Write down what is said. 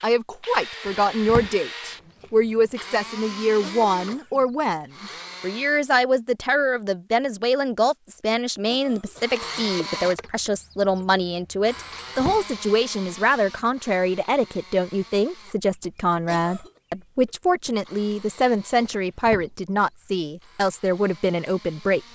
I have quite forgotten your date. Were you a success in the year 1 or when? For years, I was the terror of the Venezuelan Gulf, the Spanish Main, and the Pacific Seas, but there was precious little money into it. The whole situation is rather contrary to etiquette, don't you think? Suggested Conrad, which fortunately the 7th century pirate did not see, else there would have been an open break.